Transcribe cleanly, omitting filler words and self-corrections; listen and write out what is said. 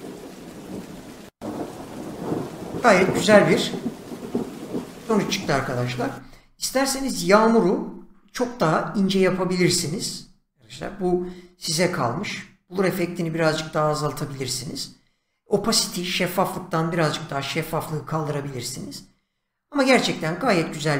Gayet güzel bir sonuç çıktı arkadaşlar. İsterseniz yağmuru çok daha ince yapabilirsiniz. Arkadaşlar bu size kalmış. Blur efektini birazcık daha azaltabilirsiniz. Opacity, şeffaflıktan birazcık daha şeffaflığı kaldırabilirsiniz. Ama gerçekten gayet güzel